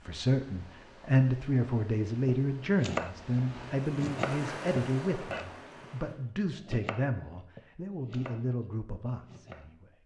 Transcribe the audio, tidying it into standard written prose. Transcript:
for certain, and 3 or 4 days later a journalist, and I believe his editor with him. But deuce take them all, there will be a little group of us, anyway.